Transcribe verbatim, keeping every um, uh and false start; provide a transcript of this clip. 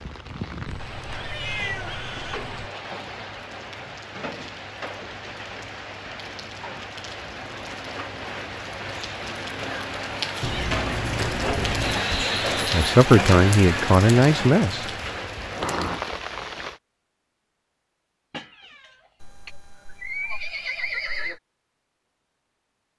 At supper time, he had caught a nice mess.